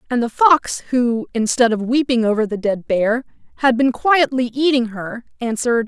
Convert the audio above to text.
and the fox, who, instead of weeping over the dead bear, had been quietly eating her, answered,